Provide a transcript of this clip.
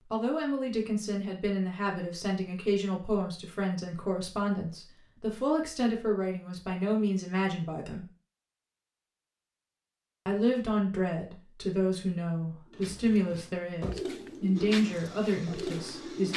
Although Emily Dickinson had been in the habit of sending occasional poems to friends and correspondents, the full extent of her writing was by no means imagined by them. I lived on dread, to those who know, the stimulus there is, in danger other impetus, is